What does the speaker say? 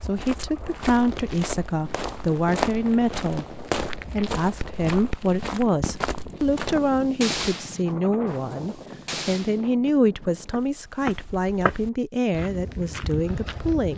So he took the crown to Issachar, the worker in metal, and asked him what it was. He looked around, he could see no one, and then he knew it was Tommie's kite flying up in the air that was doing the pulling.